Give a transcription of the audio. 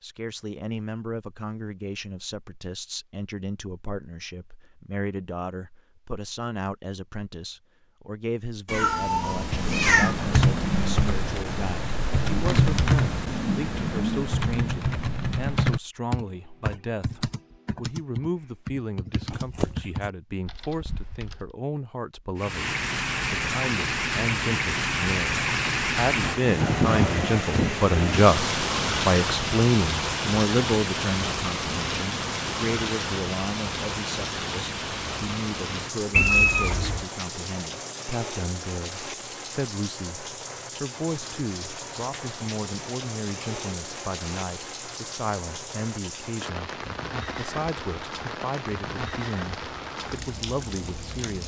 Scarcely any member of a congregation of separatists entered into a partnership, married a daughter, put a son out as apprentice, or gave his vote at an election without consulting a spiritual guide. He was her friend, linked to her so strangely and so strongly by death. Would he remove the feeling of discomfort she had at being forced to think her own heart's beloved, the kindest and gentlest man, hadn't been kind and gentle but unjust, by explaining more liberal the terms of confirmation, created with the alarm of every separatist who knew that he could in no case be comprehended. Captain Bird, said Lucy. Her voice, too, dropped into more than ordinary gentleness by the night, the silence, and the occasion, besides which it vibrated with feeling. It was lovely with seriousness.